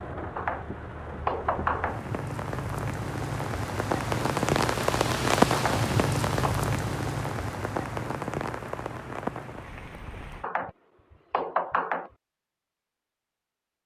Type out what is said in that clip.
(no speech)